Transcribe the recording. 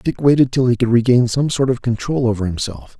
Dick waited till he could regain some sort of control over himself.